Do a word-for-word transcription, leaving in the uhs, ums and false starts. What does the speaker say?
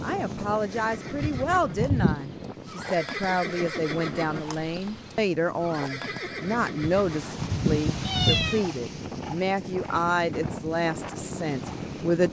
"I apologized pretty well, didn't I?" she said proudly as they went down the lane. Later on, not noticeably depleted, Matthew eyed its last ascent with a